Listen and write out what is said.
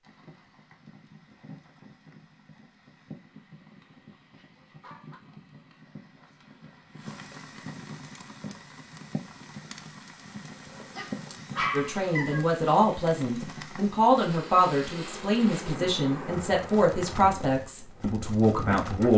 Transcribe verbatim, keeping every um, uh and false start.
Trained and was at all pleasant, and called on her father to explain his position and set forth his prospects. Able to walk about the wall.